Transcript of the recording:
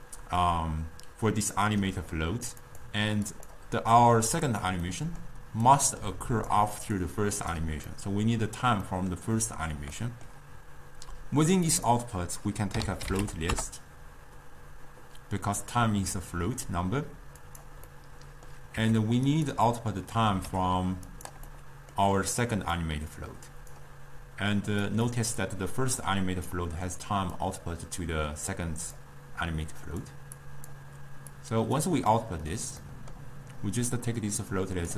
for this animated float, and our second animation must occur after the first animation. So we need the time from the first animation. Within this output, we can take a float list, because time is a float number, and we need output the time from our second animated float. And notice that the first animated float has time output to the second animated float. So once we output this, we just take this float list